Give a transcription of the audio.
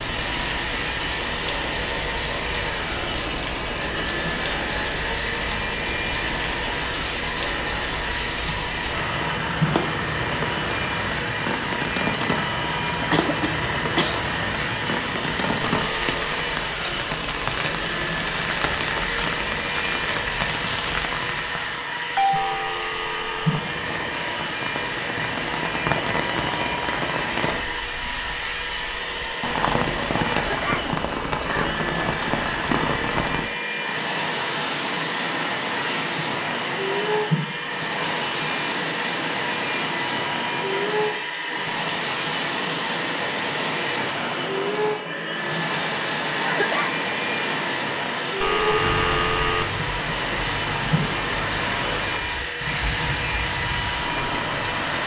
(no speech)